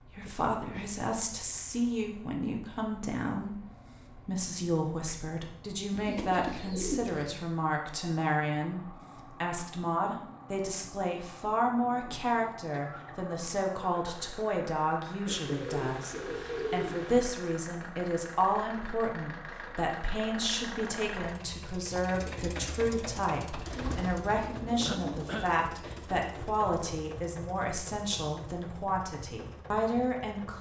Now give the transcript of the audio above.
"Your father has asked to see you when you come down," Mrs Yule whispered. "Did you make that considerate remark to Marian?" asked Maud. "They display far more character than the so called toy dog usually does, and for this reason it is all important that pains should be taken to preserve the true type, in a recognition of the fact that quality is more essential than quantity."